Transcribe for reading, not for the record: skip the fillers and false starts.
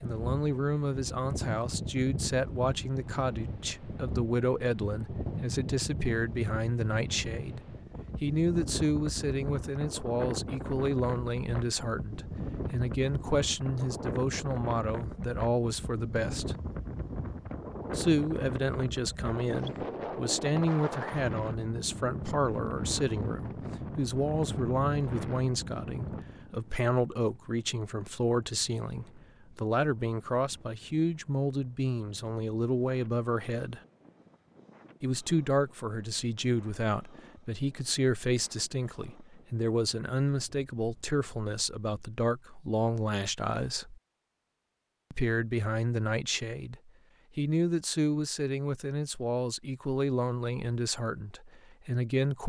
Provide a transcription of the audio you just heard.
In the lonely room of his aunt's house, Jude sat watching the cottage of the widow Edlin as it disappeared behind the nightshade. He knew that Sue was sitting within its walls equally lonely and disheartened, and again questioned his devotional motto that all was for the best. Sue, evidently just come in, was standing with her hat on in this front parlor or sitting room, whose walls were lined with wainscoting of paneled oak reaching from floor to ceiling, the latter being crossed by huge molded beams only a little way above her head. It was too dark for her to see Jude without, but he could see her face distinctly, and there was an unmistakable tearfulness about the dark, long-lashed eyes. He appeared behind the nightshade. He knew that Sue was sitting within its walls equally lonely and disheartened, and again